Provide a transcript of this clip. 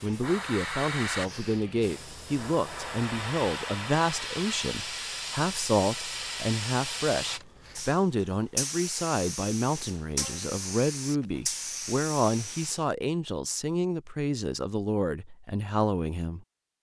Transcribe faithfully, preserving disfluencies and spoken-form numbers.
When Bulukia found himself within the gate, he looked and beheld a vast ocean, half salt and half fresh, bounded on every side by mountain ranges of red ruby, whereon he saw angels singing the praises of the Lord and hallowing him.